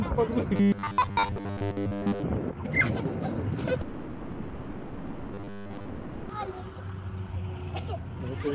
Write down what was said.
(no speech)